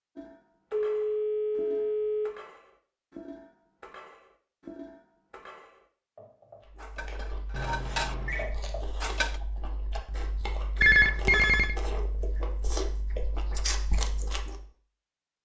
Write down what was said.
(no speech)